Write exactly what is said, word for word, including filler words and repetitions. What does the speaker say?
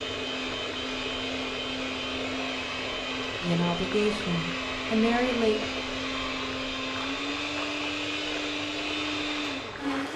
An obligation, a merry lake